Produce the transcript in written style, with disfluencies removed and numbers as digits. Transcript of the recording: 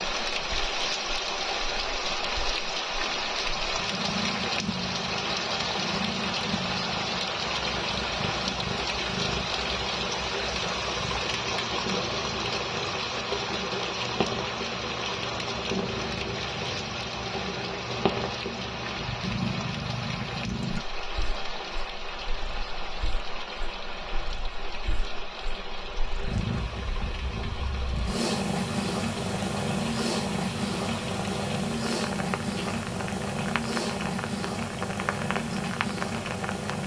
(no speech)